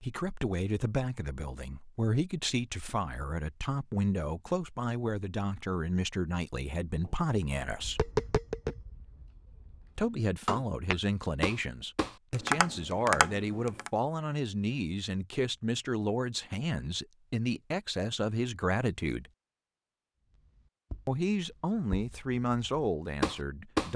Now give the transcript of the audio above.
He crept away to the back of the building, where he could see to fire at a top window close by where the doctor and Mr. Knightley had been potting at us. Toby had followed his inclinations. The chances are that he would have fallen on his knees and kissed Mr. Lord's hands in the excess of his gratitude. "Oh, he's only 3 months old," answered